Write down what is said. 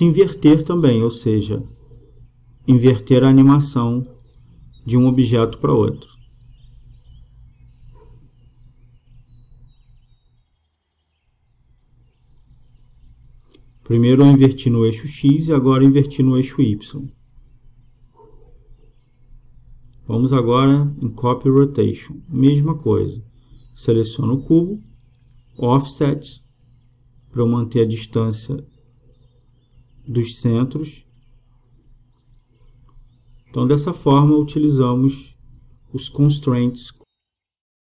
inverter também, ou seja, inverter a animação de um objeto para outro. Primeiro eu inverti no eixo X e agora eu inverti no eixo Y. Vamos agora em Copy Rotation. Mesma coisa. Seleciono o cubo, Offset, para eu manter a distância dos centros. Então, dessa forma, utilizamos os constraints